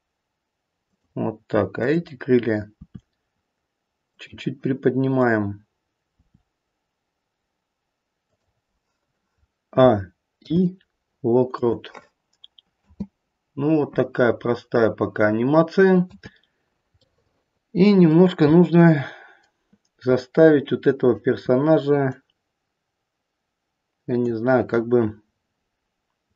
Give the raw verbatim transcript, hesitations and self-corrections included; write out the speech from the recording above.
Вот так. А эти крылья чуть-чуть приподнимаем. А, и локрот. Ну, вот такая простая пока анимация. И немножко нужно заставить вот этого персонажа, я не знаю, как бы